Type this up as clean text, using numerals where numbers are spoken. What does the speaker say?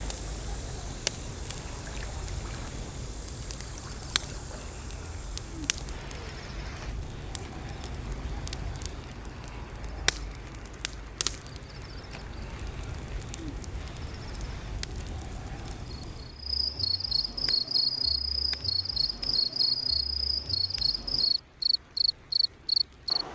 (no speech)